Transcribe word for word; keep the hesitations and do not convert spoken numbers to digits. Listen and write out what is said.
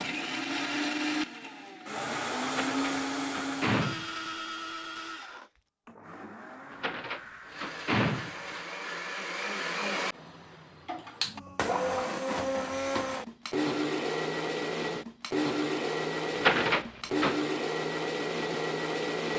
(no speech)